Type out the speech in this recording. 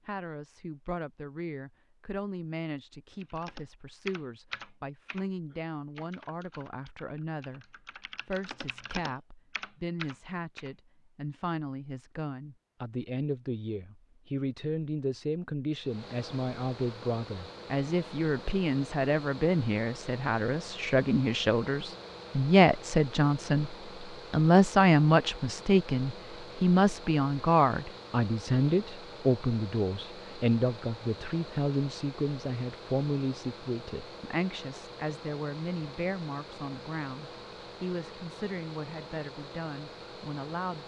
Hatteras, who brought up the rear, could only manage to keep off his pursuers by flinging down one article after another, first his cap, then his hatchet, and finally his gun. At the end of the year, he returned in the same condition as my other brother. "As if Europeans had ever been here," said Hatteras, shrugging his shoulders. "And yet," said Johnson, "unless I am much mistaken, he must be on guard." I descended, opened the doors, and dug up the 3,000 sequins I had formerly secreted. Anxious, as there were many bear marks on the ground, he was considering what had better be done, when a loud